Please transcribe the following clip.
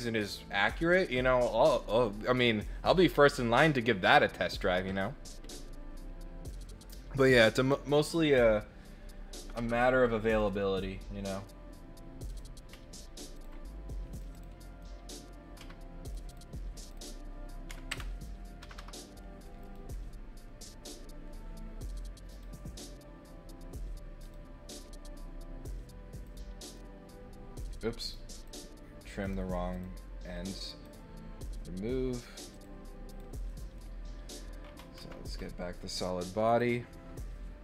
is accurate, you know, I mean, I'll be first in line to give that a test drive, you know. But yeah, it's mostly a matter of availability, you know. Oops. Trim the wrong ends. Remove. So let's get back the solid body.